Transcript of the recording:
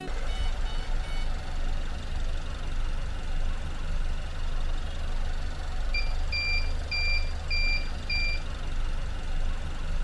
(no speech)